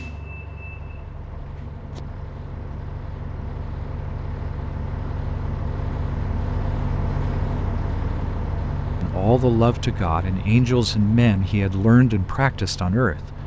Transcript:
All the love to God in angels and men he had learned and practiced on earth